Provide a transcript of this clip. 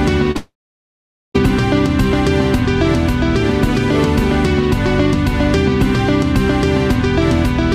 (no speech)